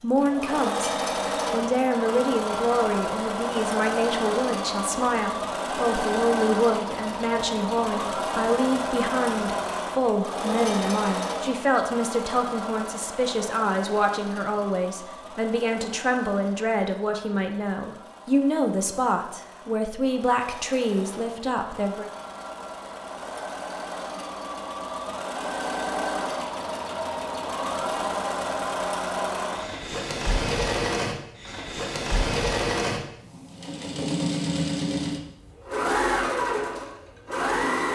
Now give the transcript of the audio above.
Morn comes, and ere meridian glory in the bees my natal wood shall smile, both lonely wood and mansion hoary, I leave behind, full many a mile. She felt Mr. Tulkinghorn's suspicious eyes watching her always, and began to tremble in dread of what he might know. You know the spot where 3 black trees lift up their